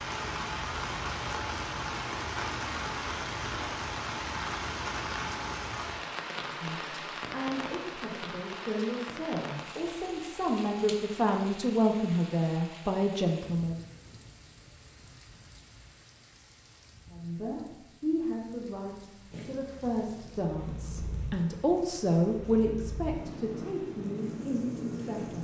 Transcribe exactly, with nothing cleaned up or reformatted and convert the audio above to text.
And if possible, go yourself, or send some member of the family to welcome her there by a gentleman. Remember, he has the right to the first dance, and also will expect to take you into the second.